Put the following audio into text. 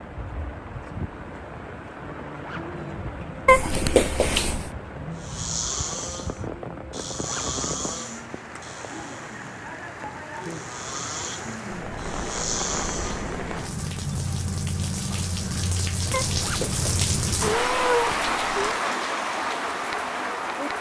(no speech)